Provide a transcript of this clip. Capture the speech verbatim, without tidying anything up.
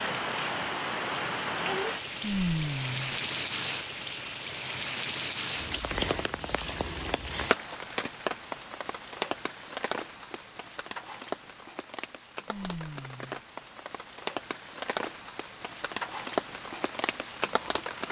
(no speech)